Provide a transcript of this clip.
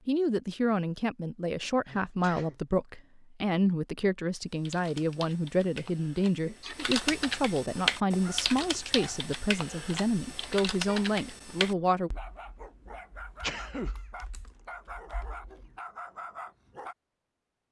He knew that the Huron encampment lay a short half-mile up the brook, and, with the characteristic anxiety of one who dreaded a hidden danger, he was greatly troubled at not finding the smallest trace of the presence of his enemy. Go his own length, little water...